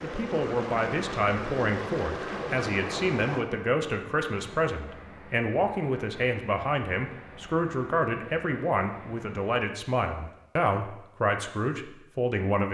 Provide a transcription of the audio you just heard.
The people were by this time pouring forth, as he had seen them with the ghost of Christmas present, and walking with his hands behind him, Scrooge regarded every one with a delighted smile. "Down!" cried Scrooge, folding one of